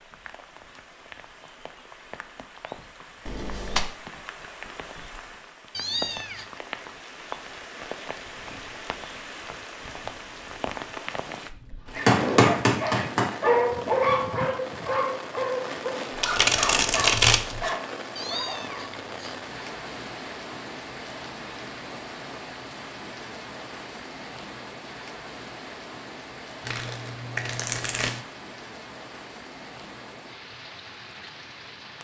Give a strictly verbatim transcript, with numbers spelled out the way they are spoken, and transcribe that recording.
(no speech)